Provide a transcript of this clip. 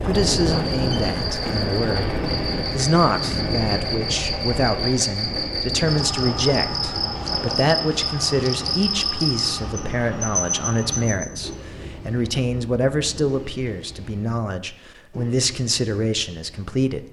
Criticism aimed at, in a word, is not that which, without reason, determines to reject, but that which considers each piece of apparent knowledge on its merits, and retains whatever still appears to be knowledge when this consideration is completed.